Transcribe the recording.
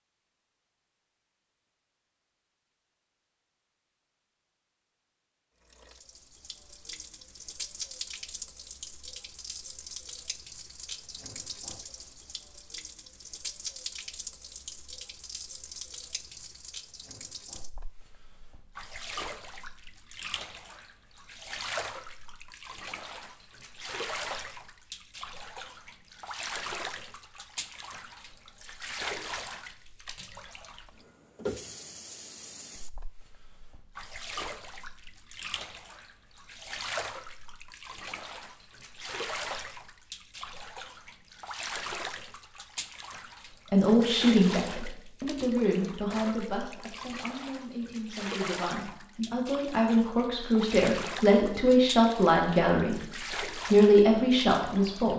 An old shooting jacket, and in the room behind the bust of some unknown 18th-century divine, an ugly iron corkscrew stair led to a shelf lined gallery. Nearly every shelf was full.